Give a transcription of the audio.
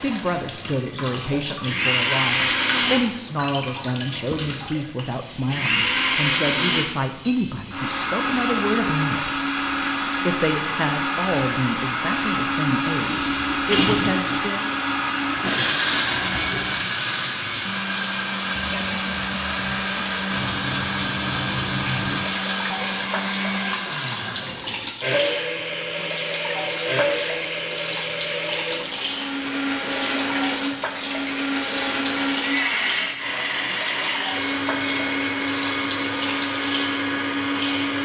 Big Brother stood it very patiently for a while. Then he snarled at them and showed his teeth without smiling, and said he would fight anybody who spoke another word about it. If they had all been exactly the same age, it would have been...